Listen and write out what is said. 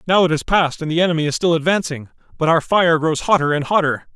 Now it has passed and the enemy is still advancing, but our fire grows hotter and hotter.